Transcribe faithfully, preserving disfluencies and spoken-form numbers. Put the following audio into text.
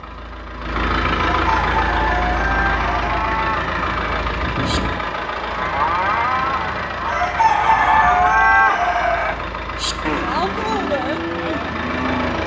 I'll go then.